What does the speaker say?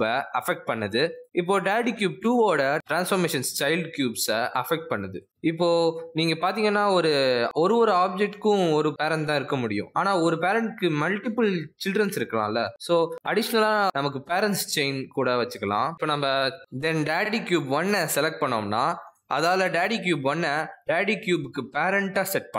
Affect பண்ணுது. இப்போ daddy cube 2ஓட transformation child கியூப்ஸை affect பண்ணுது. இப்போ நீங்க பாத்தீங்கன்னா ஒரு ஆப்ஜெக்ட்க்கும் ஒரு பேரண்ட் தான் இருக்க முடியும். ஆனா ஒரு பேரண்ட்க்கு மல்டிபிள் சில்ட்ரன்ஸ் இருக்கலாம்ல. ஸோ அடிஷ்னலா நமக்கு பேரண்ட்ஸ் செயின் கூட வச்சுக்கலாம். இப்போ நம்ம தென் டேடி கியூப் 1 செலக்ட் பண்ணோம்னா அதால டேடி கியூப் 1 டேடி கியூபுக்கு பேரண்டா செட்